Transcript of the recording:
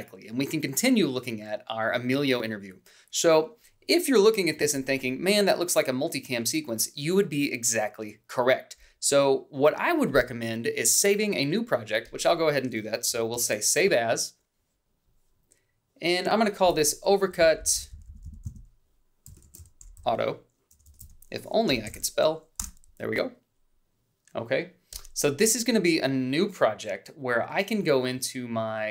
and we can continue looking at our Emilio interview. So if you're looking at this and thinking, man, that looks like a multicam sequence, you would be exactly correct. So what I would recommend is saving a new project, which I'll go ahead and do that. So we'll say save as, and I'm going to call this Overcut Auto. If only I could spell. There we go. Okay. So this is going to be a new project where I can go into my